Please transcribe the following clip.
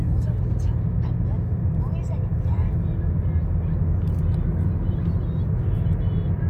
(no speech)